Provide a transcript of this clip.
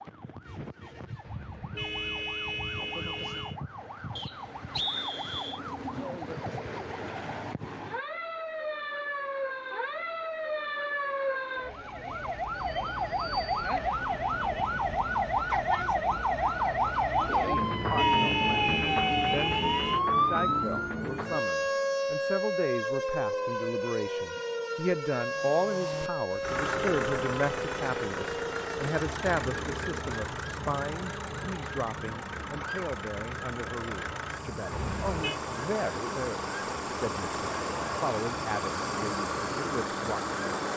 Stagfell were summoned, and several days were passed in deliberation. He had done all in his power to disturb her domestic happiness, and had established a system of spying, eavesdropping, and tale-bearing under her roof. "The bell is only very early," said Miss Margaret, following Adam's gay speaker with watchful